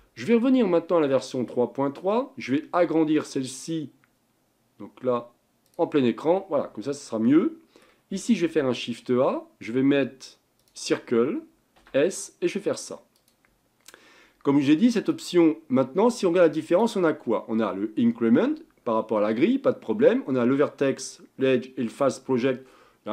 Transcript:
Je vais revenir maintenant à la version 3.3. Je vais agrandir celle-ci. Donc là, en plein écran. Voilà, comme ça, ce sera mieux. Ici, je vais faire un Shift A. Je vais mettre Circle, S, et je vais faire ça. Comme je l'ai dit, cette option, maintenant, si on regarde la différence, on a quoi? On a le Increment par rapport à la grille, pas de problème. On a le Vertex, l'Edge et le Fast Project.